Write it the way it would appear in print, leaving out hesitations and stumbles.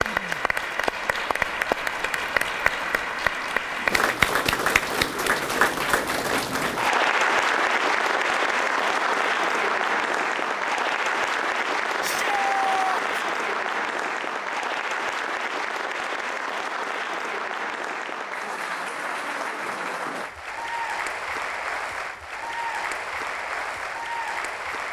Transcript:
(no speech)